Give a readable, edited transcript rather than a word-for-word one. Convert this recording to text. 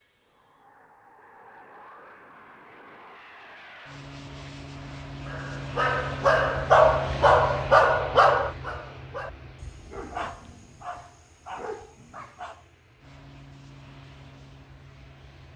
(no speech)